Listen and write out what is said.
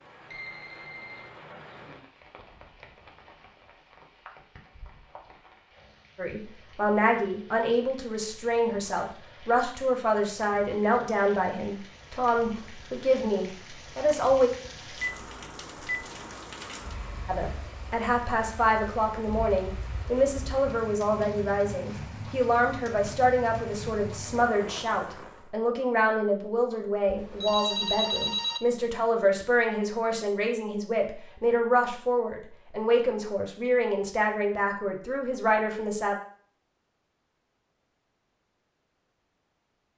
While Maggie, unable to restrain herself, rushed to her father's side and knelt down by him. "Tom, forgive me. Let us always..." At 5:30 in the morning, when Mrs. Tulliver was already rising, he alarmed her by starting up with a sort of smothered shout, and looking round in a bewildered way at the walls of the bedroom. Mr. Tulliver, spurring his horse and raising his whip, made a rush forward, and Wakem's horse, rearing and staggering backward, threw his rider from the saddle.